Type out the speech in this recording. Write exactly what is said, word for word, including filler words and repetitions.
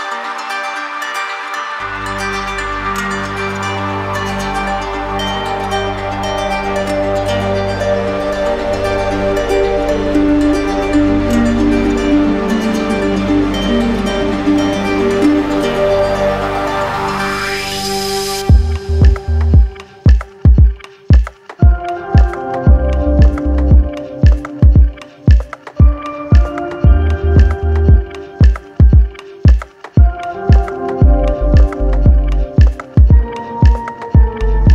(no speech)